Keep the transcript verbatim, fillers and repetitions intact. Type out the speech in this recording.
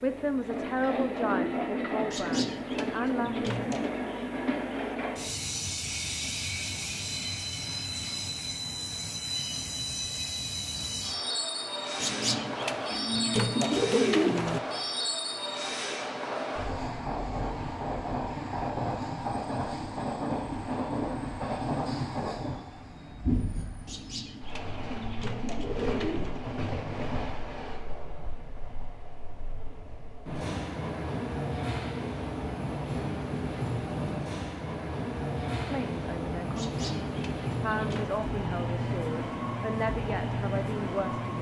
With them was a terrible giant called Colbrand, and Anlaf was his name. Hand was often held as sword, but never yet have I been worse to